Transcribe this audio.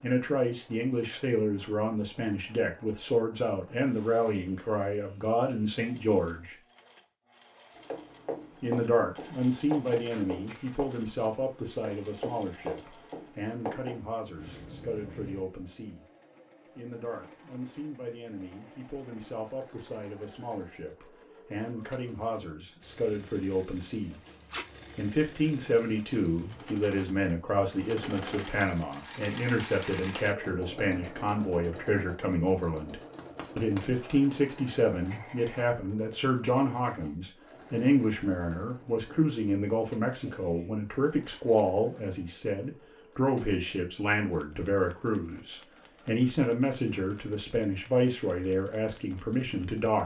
In a trice the English sailors were on the Spanish deck, with swords out, and the rallying cry of "God and St. George!" In the dark, unseen by the enemy, he pulled himself up the side of a smaller ship, and, cutting hawsers, scudded for the open sea. In the dark, unseen by the enemy, he pulled himself up the side of a smaller ship, and, cutting hawsers, scudded for the open sea. In 1572, he led his men across the Isthmus of Panama and intercepted and captured a Spanish convoy of treasure coming overland. But in 1567, it happened that Sir John Hawkins, an English mariner, was cruising in the Gulf of Mexico when a terrific squall, as he said, drove his ships landward to Vera Cruz, and he sent a messenger to the Spanish viceroy there asking permission to dock